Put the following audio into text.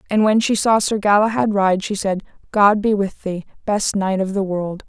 And when she saw Sir Galahad ride, she said, God be with thee, best knight of the world.